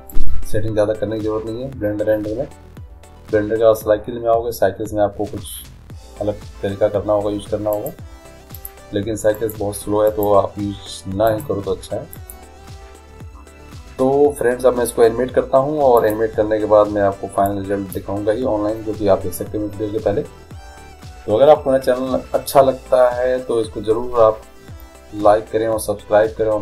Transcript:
Setting ज़्यादा करने की ज़रूरत नहीं है ब्लेंडर एंड में। ब्लेंडर के बाद साइकिल में आओगे, साइकिल्स में आपको कुछ अलग तरीका करना होगा, यूज करना होगा, लेकिन साइकिल्स बहुत स्लो है तो आप यूज ना ही करो तो अच्छा है। तो फ्रेंड्स अब मैं इसको एनिमेट करता हूँ और एनिमेट करने के बाद मैं आपको फाइनल रिजल्ट दिखाऊंगा ही ऑनलाइन, जो कि आप देख सकते हैं वीडियो के पहले। तो अगर आपको मेरा चैनल अच्छा लगता है तो इसको ज़रूर आप लाइक करें और सब्सक्राइब करें और